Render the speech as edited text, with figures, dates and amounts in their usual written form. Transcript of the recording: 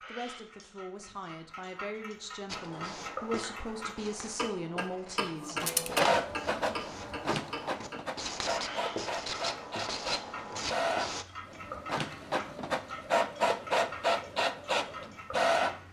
The rest of the tour was hired by a very rich gentleman who was supposed to be a Sicilian or Maltese.